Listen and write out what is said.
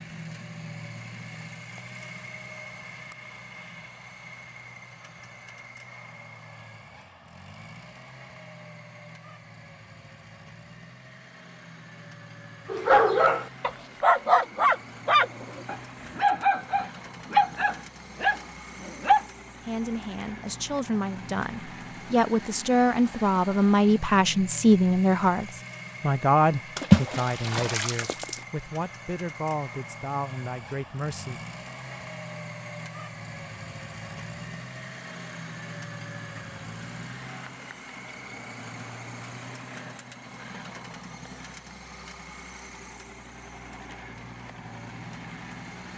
Hand in hand, as children might have done, yet with the stir and throb of a mighty passion seething in their hearts. My God, he cried in later years, with what bitter gall didst thou in thy great mercy